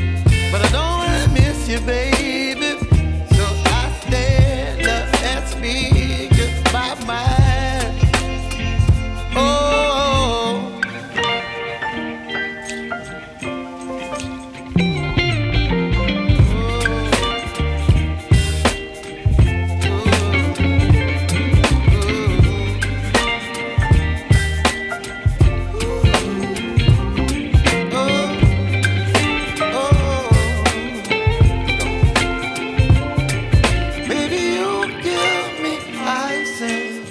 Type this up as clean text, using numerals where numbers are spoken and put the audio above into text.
but I don't wanna miss you, baby. So I stand up and speak just my mind. Oh,